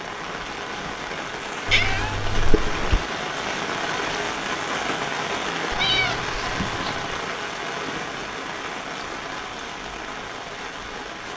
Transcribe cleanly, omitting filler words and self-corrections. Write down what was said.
(no speech)